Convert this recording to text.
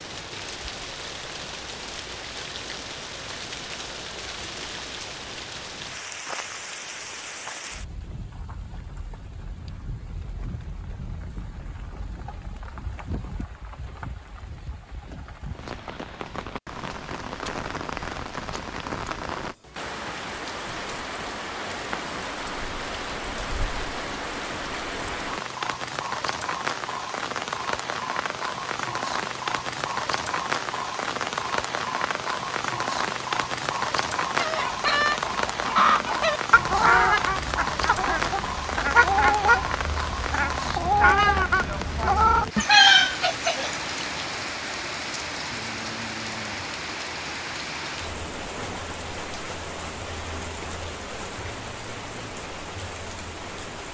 (no speech)